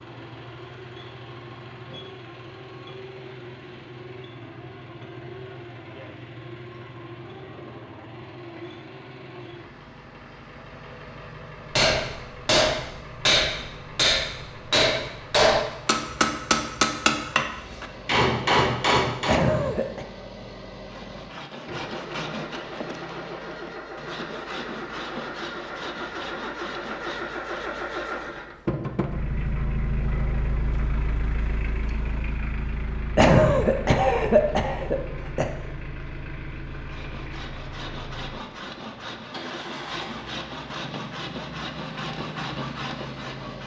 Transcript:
(no speech)